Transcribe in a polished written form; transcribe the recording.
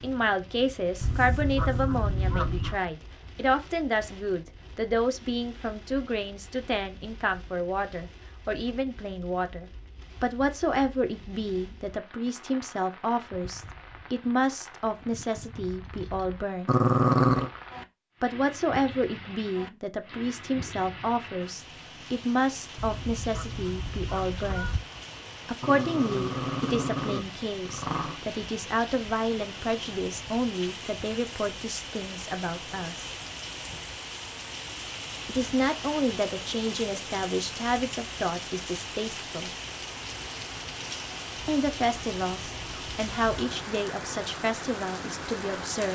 In mild cases, carbonate of ammonia may be tried. It often does good, the dose being from 2 grains to 10 in camphor water, or even plain water. But whatsoever it be that a priest himself offers, it must of necessity be all burned. But whatsoever it be that a priest himself offers, it must of necessity be all burned. Accordingly, it is a plain case, that it is out of violent prejudice only that they report these things about us. It is not only that a change in established habits of thought is distasteful, and the festivals, and how each day of such festival is to be observed,